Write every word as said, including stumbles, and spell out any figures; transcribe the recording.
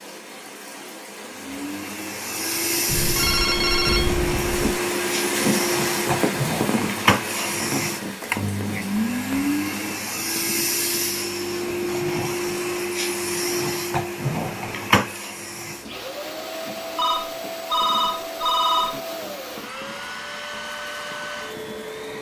(no speech)